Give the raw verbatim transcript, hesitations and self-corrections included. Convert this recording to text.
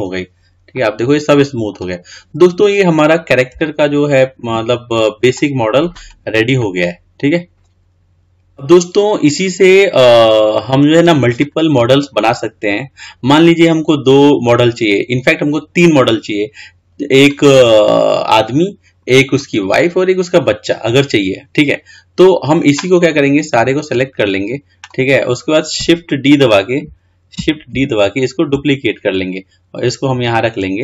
हो गई। ठीक है, आप देखो ये सब स्मूथ हो गया। दोस्तों ये हमारा कैरेक्टर का जो है मतलब बेसिक मॉडल रेडी हो गया है। ठीक है, दोस्तों इसी से आ, हम जो है ना मल्टीपल मॉडल्स बना सकते हैं। मान लीजिए हमको दो मॉडल चाहिए, इनफैक्ट हमको तीन मॉडल चाहिए, एक आदमी, एक उसकी वाइफ और एक उसका बच्चा अगर चाहिए। ठीक है, तो हम इसी को क्या करेंगे, सारे को सेलेक्ट कर लेंगे। ठीक है, उसके बाद शिफ्ट डी दबा के शिफ्ट डी दबा के इसको डुप्लीकेट कर लेंगे और इसको हम यहाँ रख लेंगे।